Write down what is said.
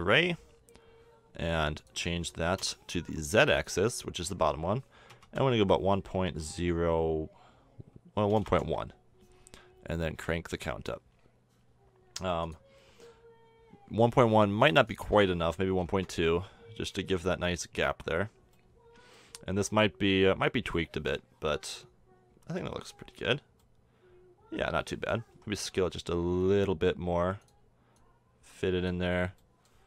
array and change that to the z-axis, which is the bottom one. And I'm going to go about 1.1, and then crank the count up. 1.1 might not be quite enough, maybe 1.2, just to give that nice gap there. And this might be tweaked a bit, but I think that looks pretty good. Yeah, not too bad. Maybe scale it just a little bit more. Fit it in there.